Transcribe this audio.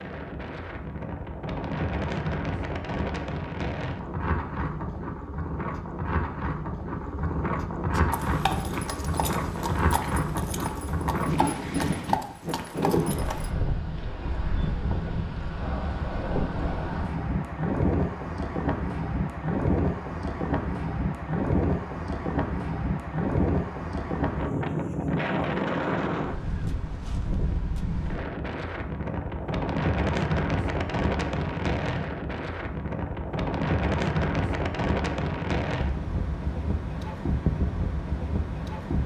(no speech)